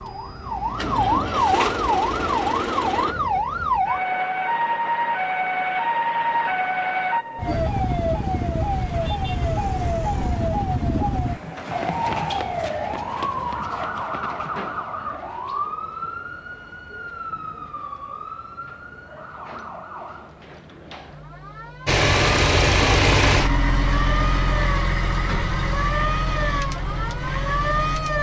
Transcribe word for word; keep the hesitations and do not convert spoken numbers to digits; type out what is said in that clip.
(no speech)